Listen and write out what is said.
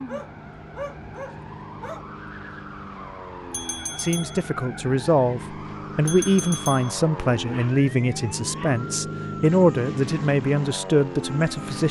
seems difficult to resolve, and we even find some pleasure in leaving it in suspense, in order that it may be understood that a metaphysician